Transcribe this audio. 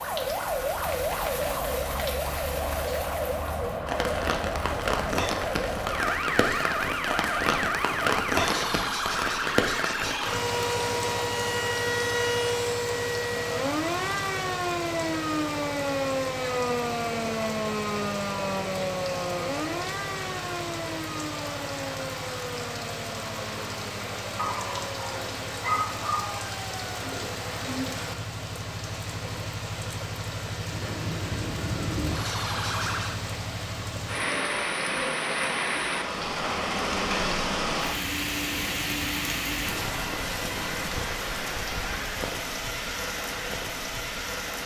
(no speech)